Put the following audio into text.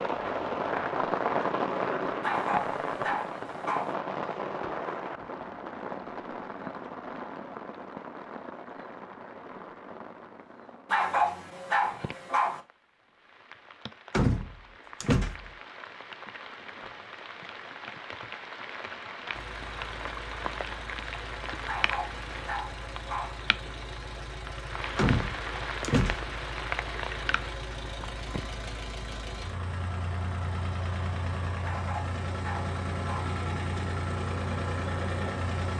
(no speech)